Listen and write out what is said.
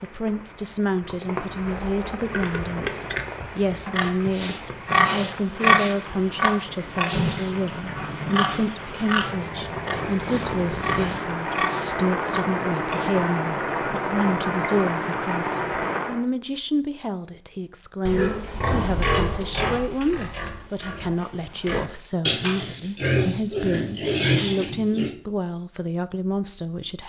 The prince dismounted and putting his ear to the ground answered, "Yes, they are near." Hyacinthia thereupon changed herself into a river, and the prince became a bridge, and his horse Blackbird. The storks did not wait to hear more, but ran to the door of the castle. When the magician beheld it, he exclaimed, "You have accomplished a great wonder, but I cannot let you off so easily." In his gloom, he looked in the well for the ugly monster which had